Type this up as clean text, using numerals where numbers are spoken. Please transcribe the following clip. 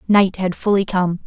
Night had fully come.